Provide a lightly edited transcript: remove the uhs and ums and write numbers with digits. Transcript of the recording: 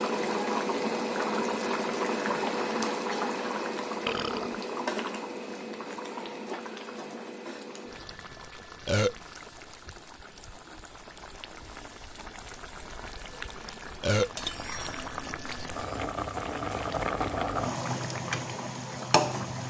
(no speech)